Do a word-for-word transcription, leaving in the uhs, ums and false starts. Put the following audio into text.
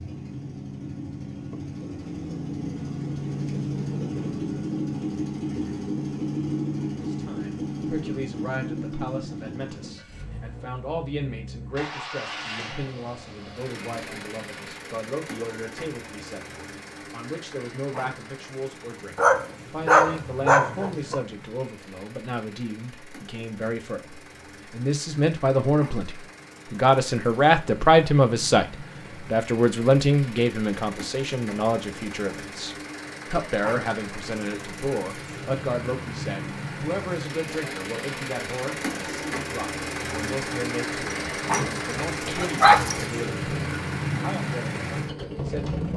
Hercules arrived at the palace of Admetus, and found all the inmates in great distress from the impending loss of the devoted wife and beloved. God Loki ordered a table to be set, on which there was no lack of victuals or drink. Finally, the land, formerly subject to overflow, but now redeemed, became very fertile. And this is meant by the Horn of Plenty. The goddess in her wrath deprived him of his sight, but afterwards relenting, gave him in compensation the knowledge of future events. Cupbearer, having presented it to Thor, Utgard Loki said, "Whoever is a good drinker will empty that horn and see it drop, and most men make it. But not the I am very said